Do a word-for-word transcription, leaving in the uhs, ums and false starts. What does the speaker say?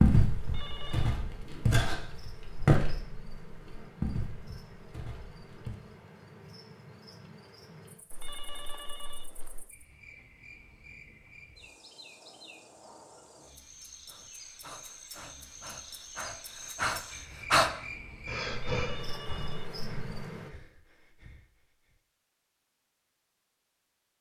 (no speech)